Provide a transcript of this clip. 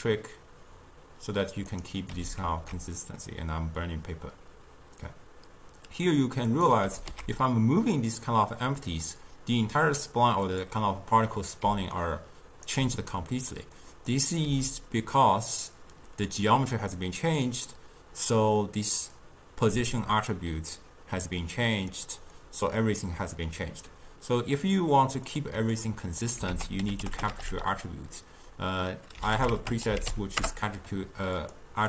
trick so that you can keep this kind of consistency, and I'm burning paper. Okay. Here you can realize if I'm removing these kind of empties, the entire spline or the kind of particle spawning are changed completely. This is because the geometry has been changed, so this position attribute has been changed, so everything has been changed. So if you want to keep everything consistent, you need to capture attributes. I have a preset which is capture